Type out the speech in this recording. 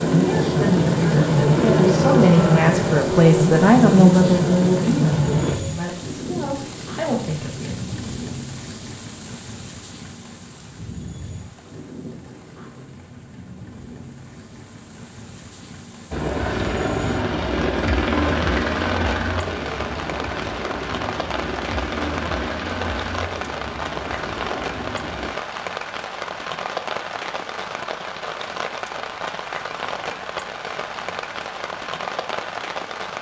There's so many who ask for a place that I don't know whether there will be one for them, but, I will think of you.